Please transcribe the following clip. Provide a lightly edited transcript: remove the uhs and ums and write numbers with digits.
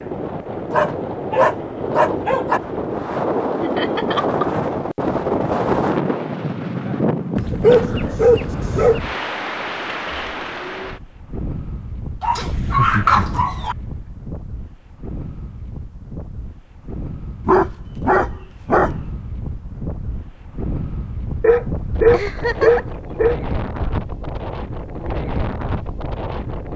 (no speech)